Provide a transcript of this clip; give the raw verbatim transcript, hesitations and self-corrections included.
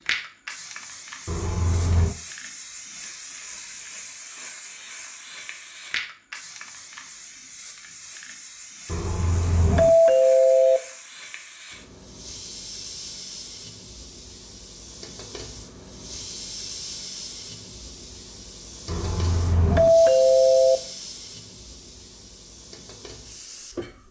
(no speech)